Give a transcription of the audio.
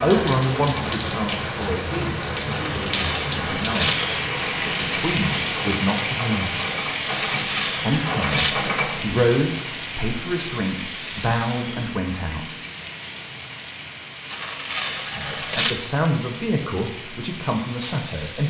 Oberon wanted to cast for a king, so he had to be known, but the queen would not give him up. On the summer, he rose, paid for his drink, bowed, and went out. At the sound of a vehicle which had come from the chateau and